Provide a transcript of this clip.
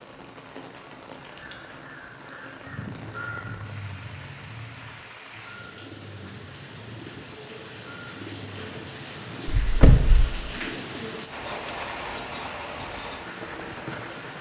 (no speech)